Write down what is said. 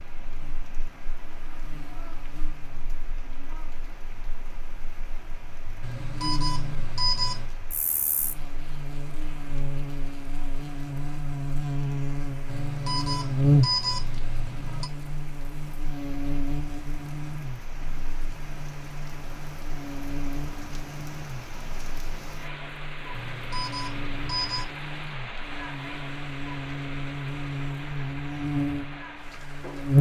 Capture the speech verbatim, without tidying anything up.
(no speech)